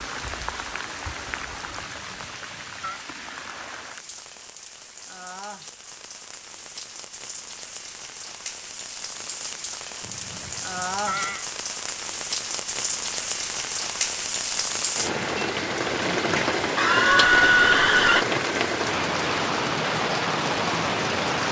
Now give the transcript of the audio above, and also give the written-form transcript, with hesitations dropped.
(no speech)